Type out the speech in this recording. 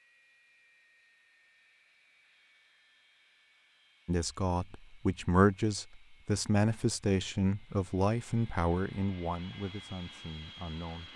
This God, which merges this manifestation of life and power in one with its unseen, unknown